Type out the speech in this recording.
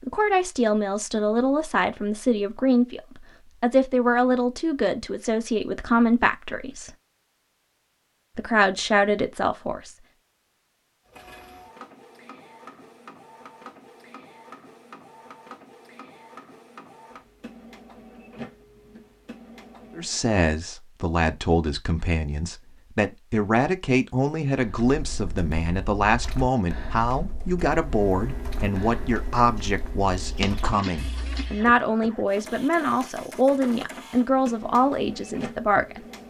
The Cordi steel mills stood a little aside from the city of Greenfield, as if they were a little too good to associate with common factories. The crowd shouted itself hoarse. Says, the lad told his companions, that Eradicate only had a glimpse of the man at the last moment, how you got aboard, and what your object was in coming. And not only boys, but men also, old and young, and girls of all ages into the bargain.